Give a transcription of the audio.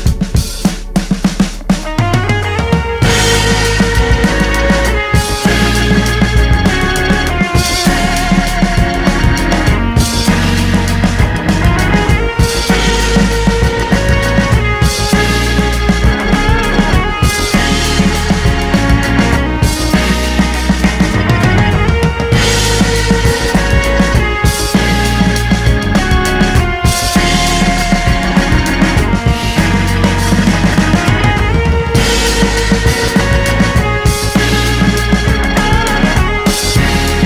(no speech)